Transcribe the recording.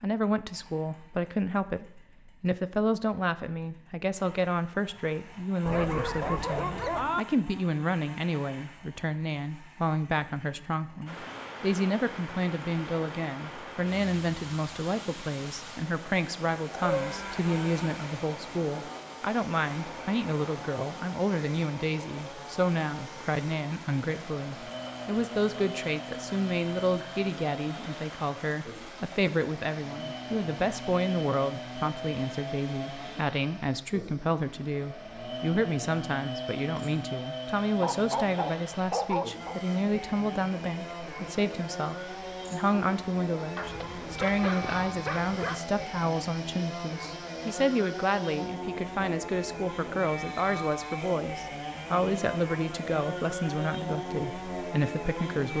I never went to school, but I couldn't help it. And if the fellows don't laugh at me, I guess I'll get on first-rate. You and the lady were so good to me. I can beat you in running, anyway, returned Nan, falling back on her strong point. Daisy never complained of being dull again, for Nan invented the most delightful plays, and her pranks rivaled Tommy's, to the amusement of the whole school. I don't mind. I ain't a little girl. I'm older than you and Daisy. So now, cried Nan, ungratefully. It was those good traits that soon made little Giddy-Gaddy, as they called her, a favorite with everyone. You are the best boy in the world, promptly answered Daisy, adding, as truth compelled her to do, you hurt me sometimes, but you don't mean to. Tommy was so staggered by this last speech that he nearly tumbled down the bank, but saved himself, and hung onto the window ledge, staring in with eyes as round as the stuffed owls on the chimney-piece. He said he would gladly, if he could find as good a school for girls as ours was for boys, always at liberty to go if lessons were not neglected, and if the picnickers were